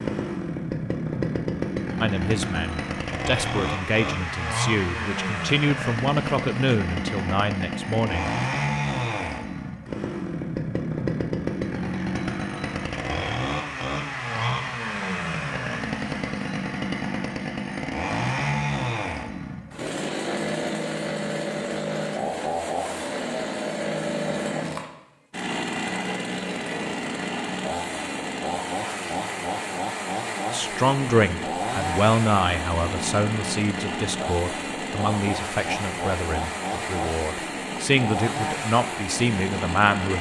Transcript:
and his men. Desperate engagement ensued, which continued from 1 o'clock at noon until 9 next morning. Strong drink had well nigh, however, sown the seeds of discord among these affectionate brethren of reward, seeing that it would not be seemly that a man who